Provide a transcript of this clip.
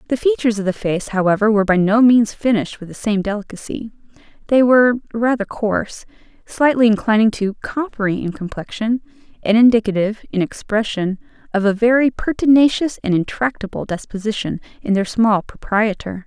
The features of the face, however, were by no means finished with the same delicacy. They were rather coarse, slightly inclining to coppery in complexion, and indicative, in expression, of a very pertinacious and intractable disposition in their small proprietor.